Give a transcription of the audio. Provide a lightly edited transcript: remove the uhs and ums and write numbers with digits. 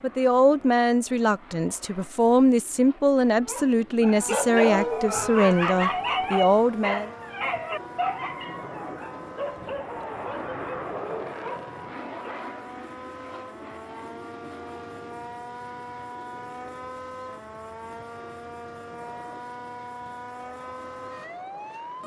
But the old man's reluctance to perform this simple and absolutely necessary act of surrender, the old man...